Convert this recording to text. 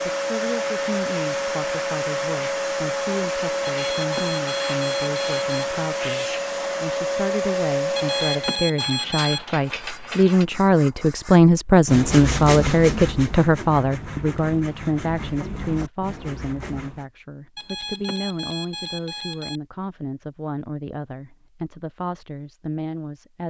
Victoria Brittany Eve caught her father's voice as she and Tecla returned homeward from their day's work in the plowfield, and she started away in dread of scares and shy of fright, leaving Charlie to explain his presence in the solitary kitchen to her father regarding the transactions between the Fosters and this manufacturer, which could be known only to those who were in the confidence of one or the other. And to the Fosters the man was, as